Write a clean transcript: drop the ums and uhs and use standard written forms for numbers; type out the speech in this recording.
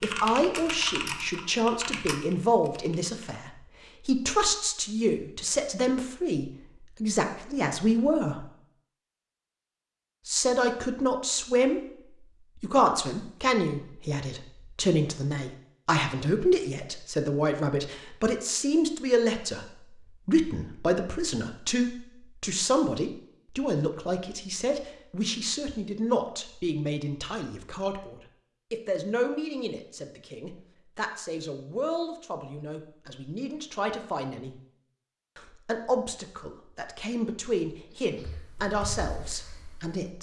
If I or she should chance to be involved in this affair, he trusts to you to set them free, exactly as we were." "Said I could not swim?" "You can't swim, can you?" he added, turning to the name. "I haven't opened it yet," said the White Rabbit, "but it seems to be a letter, written by the prisoner to somebody." "Do I look like it?" he said, which he certainly did not, being made entirely of cardboard. "If there's no meaning in it," said the king, "that saves a world of trouble, you know, as we needn't try to find any." An obstacle that came between him and ourselves and it.